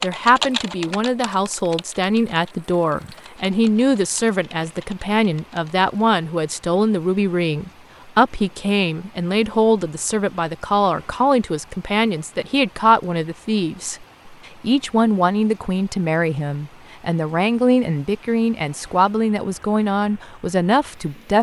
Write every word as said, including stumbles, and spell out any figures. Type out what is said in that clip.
There happened to be one of the household standing at the door, and he knew the servant as the companion of that one who had stolen the ruby ring. Up he came, and laid hold of the servant by the collar, calling to his companions that he had caught one of the thieves, each one wanting the queen to marry him, and the wrangling and bickering and squabbling that was going on was enough to deafen